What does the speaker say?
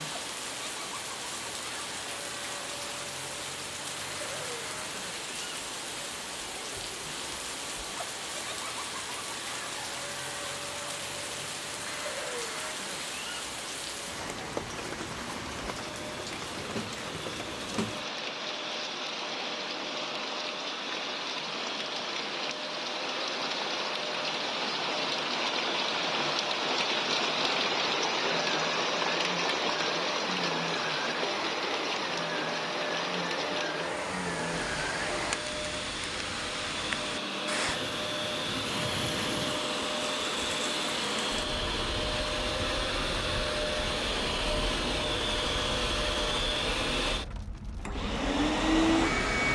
(no speech)